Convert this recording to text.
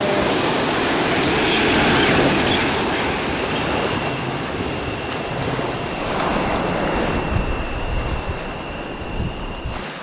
(no speech)